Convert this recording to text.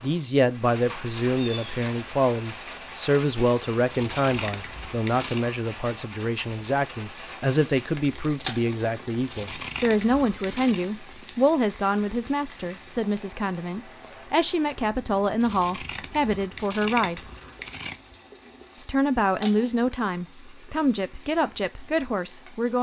These yet, by their presumed and apparent equality, serve as well to reckon time by, though not to measure the parts of duration exactly, as if they could be proved to be exactly equal. There is no one to attend you. Wool has gone with his master, said Mrs. Condiment, as she met Capitola in the hall, habited for her ride. Let's turn about and lose no time. Come, Jip, get up, Jip, good horse, we're going